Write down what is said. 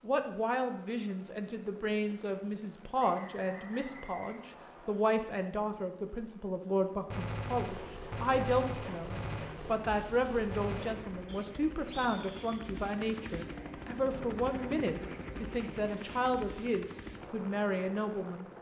What wild visions entered the brains of Mrs. Podge and Miss Podge, the wife and daughter of the Principal of Lord Buckram's College, I don't know; but that reverend old gentleman was too profound a flunkey by nature ever for 1 minute to think that a child of his could marry a nobleman.